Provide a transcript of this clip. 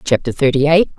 Chapter 38.